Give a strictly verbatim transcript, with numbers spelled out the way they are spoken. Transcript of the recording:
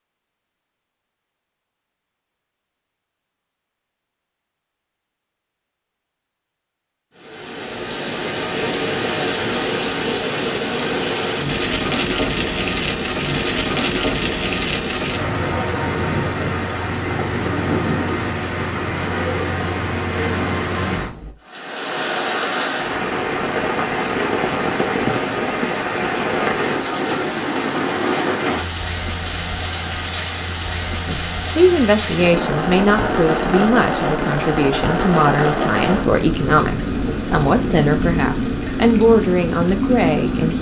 These investigations may not prove to be much of a contribution to modern science or economics, somewhat thinner perhaps, and bordering on the gray and